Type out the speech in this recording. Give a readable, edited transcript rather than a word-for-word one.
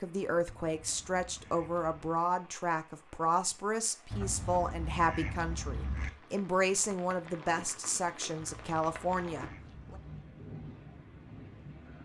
of the earthquake stretched over a broad tract of prosperous, peaceful, and happy country, embracing one of the best sections of California.